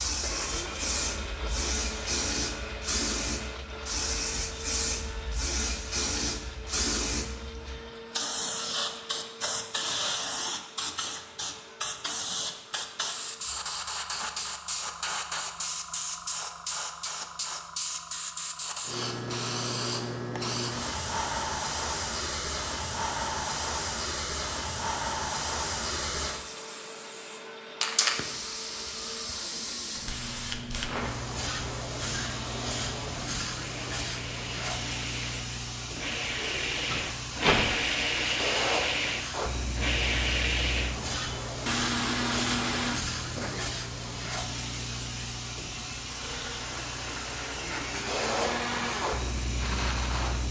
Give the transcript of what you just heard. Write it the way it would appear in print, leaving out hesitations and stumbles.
(no speech)